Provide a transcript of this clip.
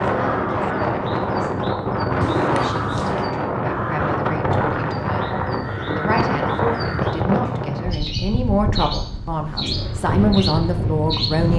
Trouble. Farmhouse. Simon was on the floor, groaning